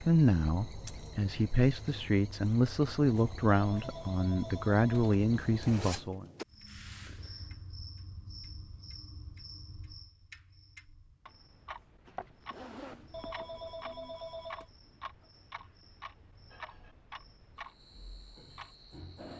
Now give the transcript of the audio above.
And now, as he paced the streets and listlessly looked round on the gradually increasing bustle,